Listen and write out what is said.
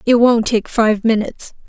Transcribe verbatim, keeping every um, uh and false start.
It won't take five minutes.